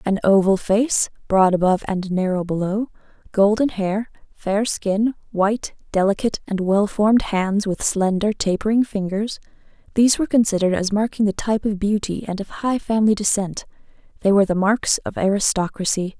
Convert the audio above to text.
An oval face, broad above and narrow below, golden hair, fair skin, white, delicate, and well-formed hands with slender, tapering fingers. These were considered as marking the type of beauty and of high family descent. They were the marks of aristocracy.